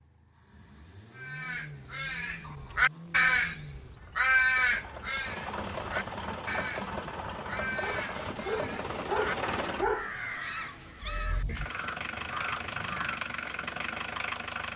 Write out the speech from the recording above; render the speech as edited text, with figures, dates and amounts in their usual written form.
(no speech)